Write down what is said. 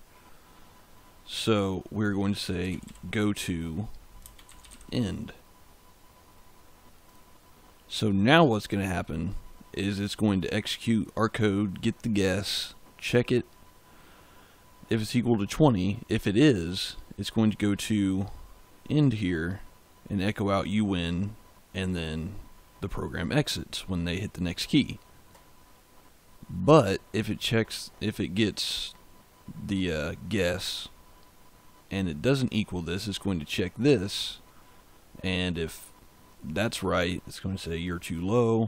So we're going to say go to end. So now what's going to happen is it's going to execute our code, get the guess, check it if it's equal to 20. If it is, it's going to go to end here and echo out you win, and then the program exits when they hit the next key. But if it gets the guess and it doesn't equal this, it's going to check this, and if that's right, it's going to say you're too low,